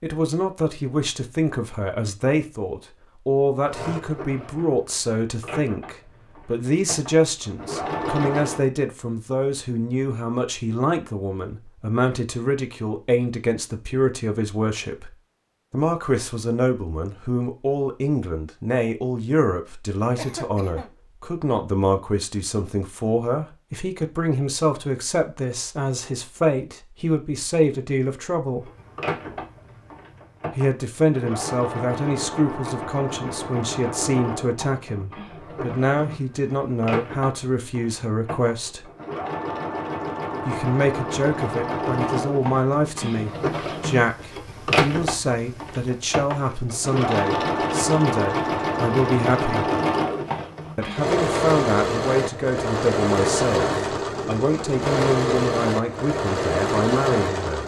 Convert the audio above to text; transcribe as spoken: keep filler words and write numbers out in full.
It was not that he wished to think of her as they thought, or that he could be brought so to think, but these suggestions, coming as they did from those who knew how much he liked the woman, amounted to ridicule aimed against the purity of his worship. The Marquis was a nobleman whom all England, nay, all Europe, delighted to honour. Could not the Marquis do something for her? If he could bring himself to accept this as his fate, he would be saved a deal of trouble. He had defended himself without any scruples of conscience when she had seemed to attack him, but now he did not know how to refuse her request. You can make a joke of it when it is all my life to me, Jack. You will say that it shall happen some day. Some day I will be happy. But having found out a way to go to the devil myself, I won't take any young woman I like with me there by marrying her.